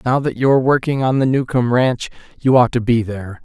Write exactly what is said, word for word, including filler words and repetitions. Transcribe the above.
Now that you're working on the Newcomb Ranch, you ought to be there.